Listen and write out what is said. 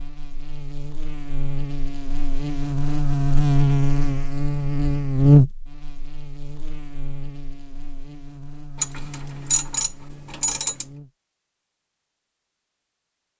(no speech)